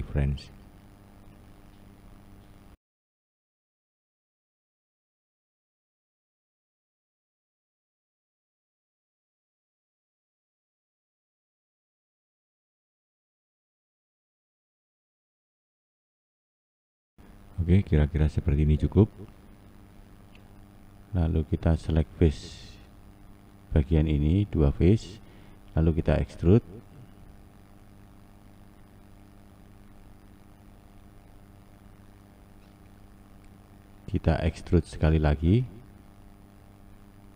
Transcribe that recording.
friends. Oke, kira-kira seperti ini cukup. Lalu kita select face bagian ini, 2 face, lalu kita extrude. Kita extrude sekali lagi.